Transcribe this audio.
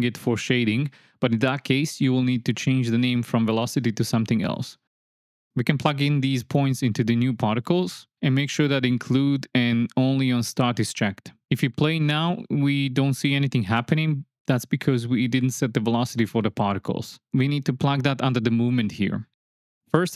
it for shading, but in that case, you will need to change the name from velocity to something else. We can plug in these points into the new particles and make sure that include and only on start is checked. If you play now, we don't see anything happening. That's because we didn't set the velocity for the particles. We need to plug that under the movement here. First,